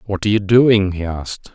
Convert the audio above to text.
"What are you doing?" he asked.